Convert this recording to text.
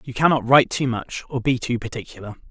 You cannot write too much or be too particular.